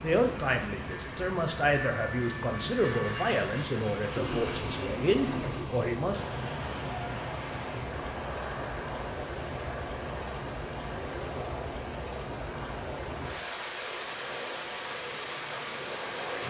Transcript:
The untimely visitor must either have used considerable violence in order to force his way in, or he must.